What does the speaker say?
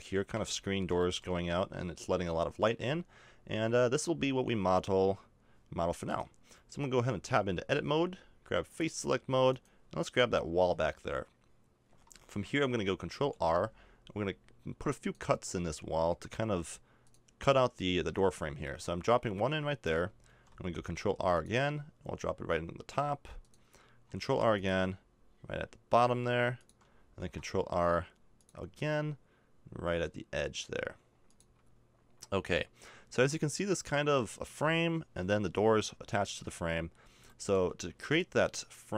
here, kind of screen doors going out, and it's letting a lot of light in. And this will be what we model for now. So I'm going to go ahead and tab into edit mode, grab face select mode, and let's grab that wall back there. From here, I'm going to go Control R. We're going to put a few cuts in this wall to kind of cut out the door frame here. So I'm dropping one in right there. I'm going to go Control R again. We'll drop it right into the top. Control R again, right at the bottom there. And then Control R again, right at the edge there. Okay, so as you can see, this kind of a frame, and then the doors attached to the frame. So to create that frame,